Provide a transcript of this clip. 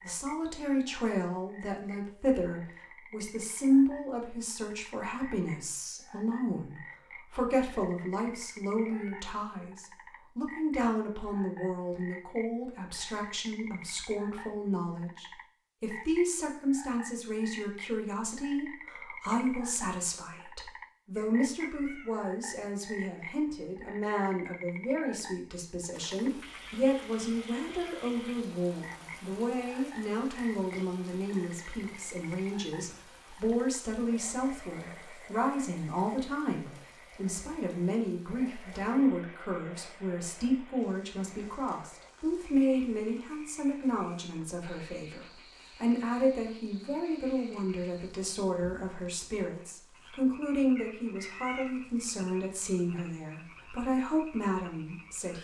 The solitary trail that led thither was the symbol of his search for happiness, alone, forgetful of life's lowlier ties, looking down upon the world in the cold abstraction of scornful knowledge. If these circumstances raise your curiosity, I will satisfy it. Though Mr. Booth was, as we have hinted, a man of a very sweet disposition, yet was he rather overworn. The way, now tangled among the nameless peaks and ranges, bore steadily southward, rising all the time, in spite of many brief downward curves where a steep gorge must be crossed. Booth made many handsome acknowledgments of her favor, and added that he very little wondered at the disorder of her spirits, concluding that he was heartily concerned at seeing her there. "But I hope, madam," said